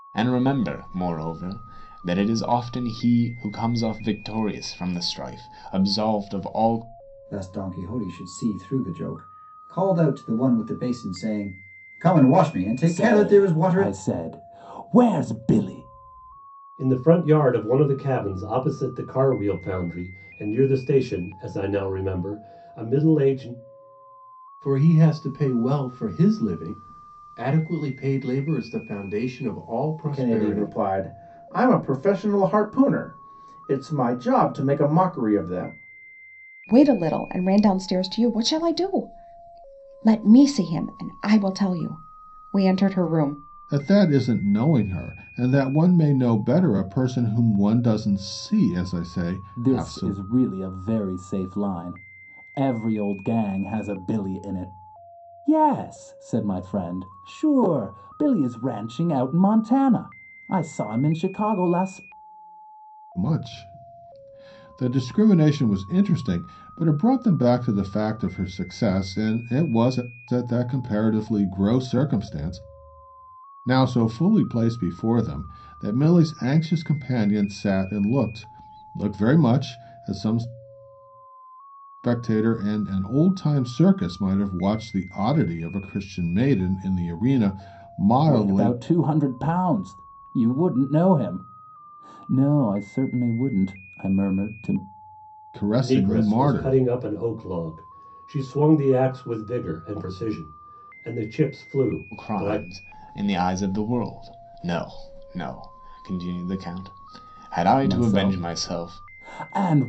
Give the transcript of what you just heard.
And remember, moreover, that it is often he who comes off victorious from the strife, absolved of all. Thus Don Quixote should see through the joke, called out to the one with the basin, saying, "Come and wash me, and take care that there is water." I said, "Where's Billy?" In the front yard of one of the cabins opposite the car wheel foundry, and near the station, as I now remember, a middle-aged, for he has to pay well for his living. Adequately paid labor is the foundation of all prosperity. Kennedy replied, "I'm a professional harpooner. It's my job to make a mockery of them." Wait a little, and ran downstairs to you. What shall I do? Let me see him, and I will tell you. We entered her room. That isn't knowing her, and that one may know better a person whom one doesn't see, as I say. This is really a very safe line. Every old gang has a Billy in it. Yes, said my friend. Sure, Billy is ranching out in Montana. I saw him in Chicago last... Much. The discrimination was interesting, but it brought them back to the fact of her success, and it was at that comparatively gross circumstance, now so fully placed before them, that Milly's anxious companion sat and looked very much as some spectator in an old-time circus might have watched the oddity of a Christian maiden in the arena mildly... Weighed about 200 pounds. You wouldn't know him. No, I certainly wouldn't, I murmured to... Caressingly martyred. Cutting up an oak log. She swung the axe with vigor and precision, and the chips flew. Crimes in the eyes of the world. No, continued the Count. Had I to avenge myself... And